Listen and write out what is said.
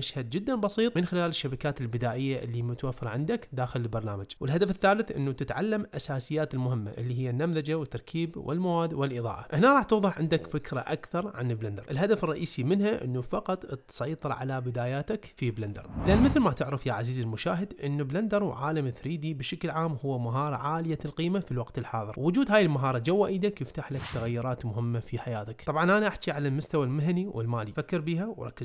مشهد جدا بسيط من خلال الشبكات البدائية اللي متوفرة عندك داخل البرنامج. والهدف الثالث انه تتعلم اساسيات المهمة اللي هي النمذجة والتركيب والمواد والإضاءة. هنا راح توضح عندك فكرة اكثر عن بلندر. الهدف الرئيسي منها انه فقط تسيطر على بداياتك في بلندر، لان مثل ما تعرف يا عزيزي المشاهد انه بلندر وعالم 3D بشكل عام هو مهارة عالية القيمة في الوقت الحاضر، ووجود هاي المهارة جوا ايدك يفتح لك تغيرات مهمة في حياتك. طبعا انا احكي على المستوى المهني والمالي، فكر بيها وركز